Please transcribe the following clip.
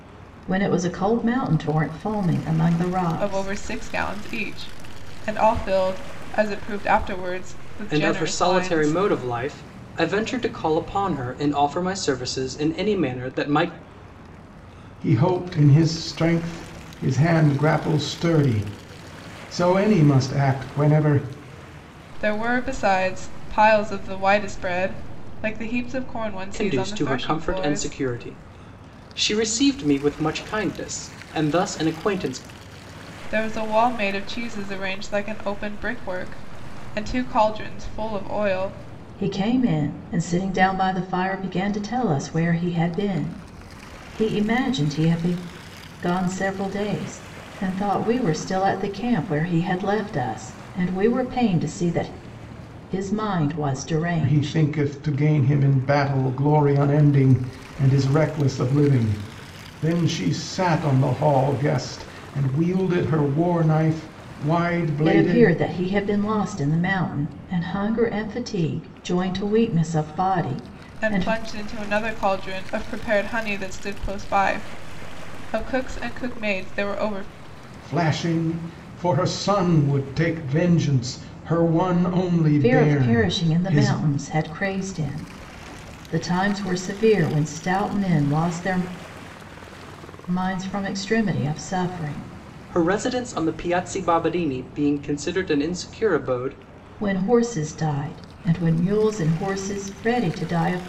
when it was a cold mountain torrent foaming among the rocks, of over 6 gallons each, and all filled, as it proved afterwards, with and of her solitary mode of life, I ventured to call upon her and offer my services in any manner that might. He hoped in his strength his hand grapples sturdy, so any must act whenever. There were, besides, piles of the whitest bread, like the heaps of corn one sees on the to her comfort floors. And security. She received me with much kindness, and thus an acquaintance. There was a wall made of cheeses arranged like an open brickwork, and 2 cauldrons full of oil. He came in, and sitting down by the fire began to tell us where he had been. He imagined he had been gone several days, and thought we were still at the camp where he had left us, and we were pained to see that his mind was deranged. He thinketh to gain him in battle glory unending, and is reckless of living. Then she sat on the hall guest, and wielded her war knife, wide-bladed. It appeared that he had been lost in the mountain, and hunger and fatigue, joined to weakness of body, and plunged into another cauldron of prepared honey that stood close by. Of cooks and cookmaids there were over. Flashing, for her son would take vengeance, her one only fear bairn. Of perishing in the mountains had crazed him. The times were severe when stout men lost their minds from extremity of suffering. Her residence on the Piazzi Barberini being considered an insecure abode. When horses died, and when mules and horses ready to die of